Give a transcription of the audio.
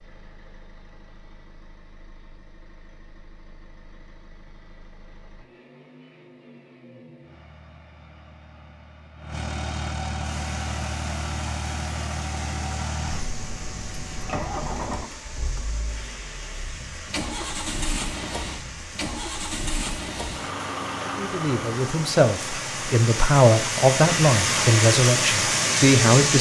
Believer with himself in the power of that life in resurrection. See how it